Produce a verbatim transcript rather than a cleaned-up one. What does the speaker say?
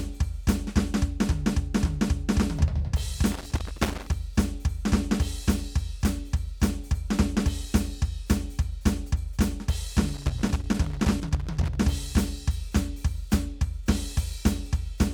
(no speech)